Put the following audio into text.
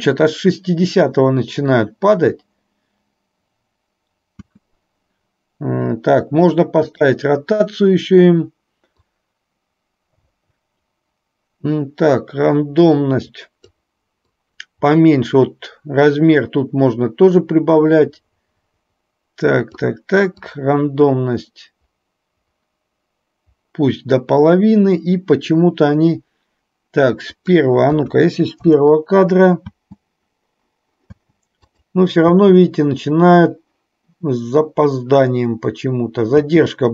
от 60-го начинают падать. Так, можно поставить ротацию еще им. Так, рандомность поменьше. Вот размер тут можно тоже прибавлять. Так, рандомность пусть до половины. И почему-то они... Так, с первого, а ну-ка, если с первого кадра, но все равно, видите, начинают с запозданием почему-то. Задержка